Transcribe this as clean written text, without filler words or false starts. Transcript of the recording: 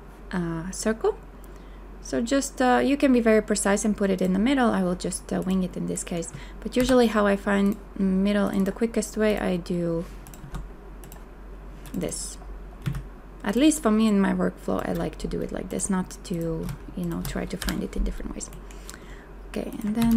circle. So just you can be very precise and put it in the middle. I will just wing it in this case, but usually how I find middle in the quickest way, I do this. At least for me in my workflow, I like to do it like this, not to, you know, try to find it in different ways. Okay, and then